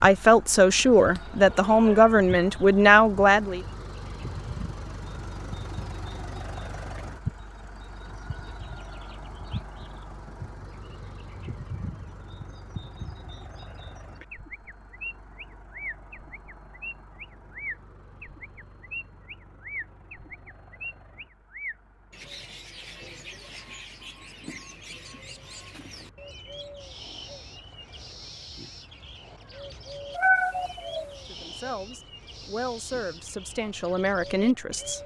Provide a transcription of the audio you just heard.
I felt so sure that the home government would now gladly themselves well-served substantial American interests.